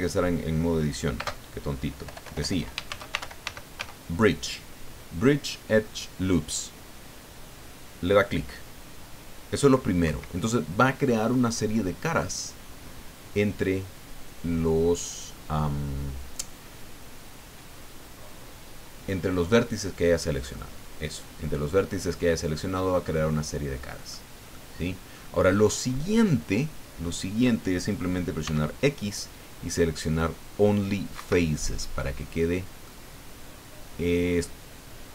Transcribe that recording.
que estar en modo edición. Qué tontito. Decía Bridge Edge Loops. Le da clic. Eso es lo primero. Entonces va a crear una serie de caras entre los vértices que haya seleccionado. Eso, entre los vértices que haya seleccionado va a crear una serie de caras, ¿sí? Ahora lo siguiente es simplemente presionar X y seleccionar Only Faces para que quede